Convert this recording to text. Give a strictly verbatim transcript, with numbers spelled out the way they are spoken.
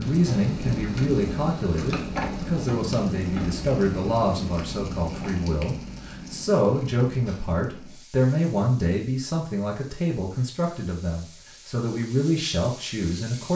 reasoning can be really calculated, because there will someday be discovered the laws of our so-called free will. So, joking apart, there may one day be something like a table constructed of them, so that we really shall choose in accordance